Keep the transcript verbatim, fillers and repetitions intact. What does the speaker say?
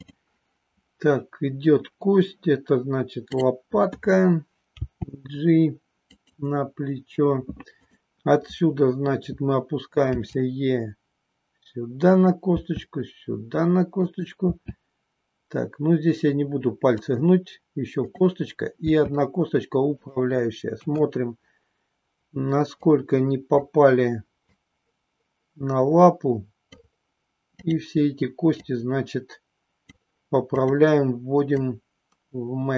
Так, идет кость, это значит лопатка. G на плечо. Отсюда, значит, мы опускаемся E сюда на косточку, сюда на косточку. Так, ну здесь я не буду пальцы гнуть. Еще косточка и одна косточка управляющая. Смотрим, насколько не попали на лапу. И все эти кости, значит, поправляем, вводим в мэп.